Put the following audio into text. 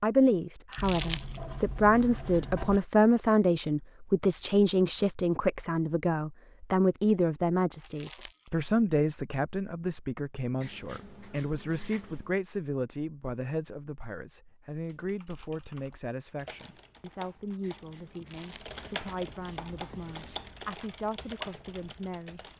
I believed, however, that Brandon stood upon a firmer foundation with this changing, shifting quicksand of a girl than with either of their majesties. For some days the captain of the Speaker came on shore, and was received with great civility by the heads of the pirates, having agreed before to make satisfaction. Himself than usual this evening, replied Brandon with a smile, as he started across the room to Mary,